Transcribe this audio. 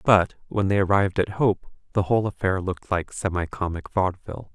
But when they arrived at Hope, the whole affair looked like semi-comic vaudeville.